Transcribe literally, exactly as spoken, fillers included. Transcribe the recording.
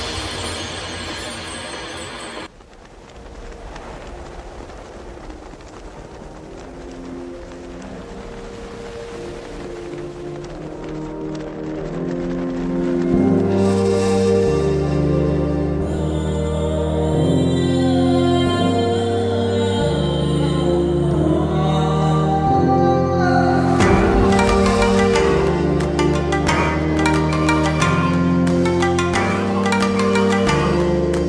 (no speech)